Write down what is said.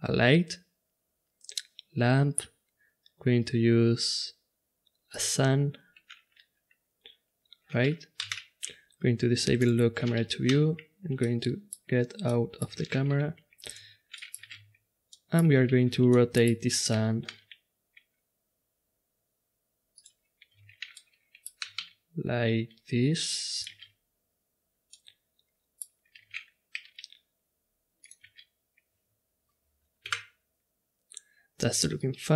a light, lamp, going to use a sun, right? Going to disable lock camera to view. I'm going to get out of the camera, and we are going to rotate the sun like this. That's looking fine.